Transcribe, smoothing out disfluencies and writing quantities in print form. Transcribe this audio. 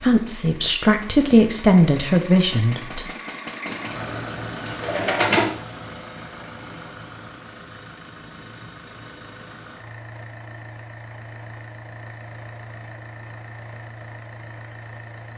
Fancy abstractedly extended her vision to